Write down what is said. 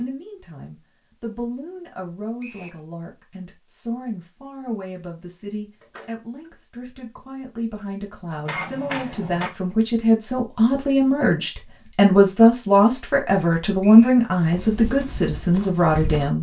In the meantime the balloon arose like a lark, and, soaring far away above the city, at length drifted quietly behind a cloud similar to that from which it had so oddly emerged, and was thus lost for ever to the wondering eyes of the good citizens of Rotterdam.